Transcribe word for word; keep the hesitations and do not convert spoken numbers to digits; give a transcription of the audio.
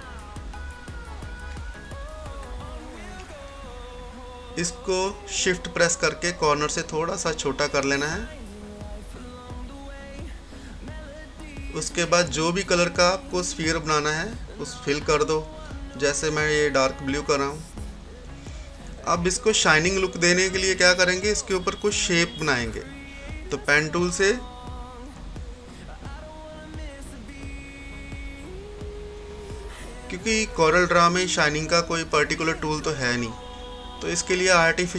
इसको shift press करके corner से थोड़ा सा छोटा कर लेना है। उसके बाद जो भी कलर का आपको स्फीयर बनाना है उस फिल कर दो, जैसे मैं ये डार्क ब्लू कर रहा हूँ। अब इसको शाइनिंग लुक देने के लिए क्या करेंगे, इसके ऊपर कुछ शेप बनाएंगे। तो पेन टूल से क्योंकि कोरल ड्रा में शाइनिंग का कोई पर्टिकुलर टूल तो है नहीं, तो इसके लिए आर्टिफिशियल